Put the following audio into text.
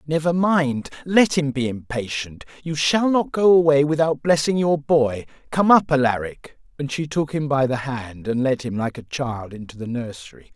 "Never mind, let him be impatient. You shall not go away without blessing your boy. Come up, Alaric." And she took him by the hand and led him like a child into the nursery.